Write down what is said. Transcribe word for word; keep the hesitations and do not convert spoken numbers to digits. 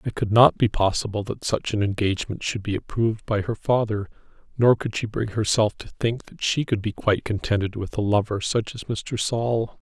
It could not be possible that such an engagement should be approved by her father, nor could she bring herself to think that she could be quite contented with a lover such as Mister Saul.